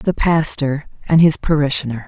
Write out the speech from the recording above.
The pastor and his parishioner.